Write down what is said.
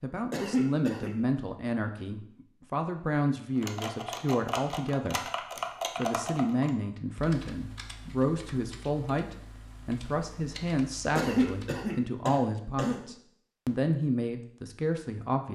About this limit of mental anarchy, Father Brown's view was obscured altogether, for the city magnate in front of him rose to his full height and thrust his hands savagely into all his pockets. And then he made the scarcely obvious